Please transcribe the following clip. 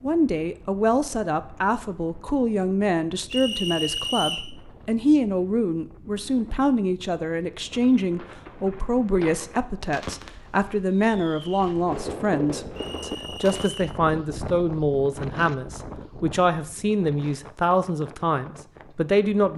One day, a well-set-up, affable, cool young man disturbed him at his club, and he and O'Roon were soon pounding each other and exchanging opprobrious epithets after the manner of long-lost friends. Just as they find the stone mauls and hammers, which I have seen them use thousands of times, but they do not